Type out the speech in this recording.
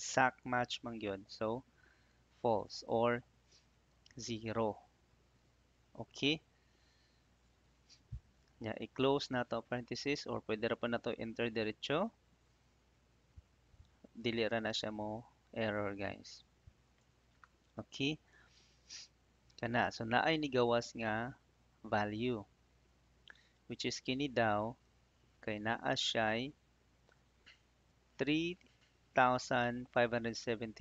exact match man yun. So, false or 0. Okay? Yeah, i-close na to parenthesis or pwede ra pa na to enter diretso. Dili ra na siya mo error, guys. Okay? Kana. So, naay ni gawas nga value. Which is kini daw kay naa siya'y 3,570